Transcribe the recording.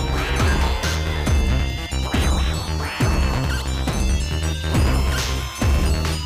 (no speech)